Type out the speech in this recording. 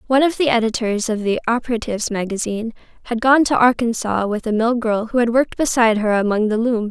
One of the editors of the Operatives magazine had gone to Arkansas with a mill girl who had worked beside her among the loom.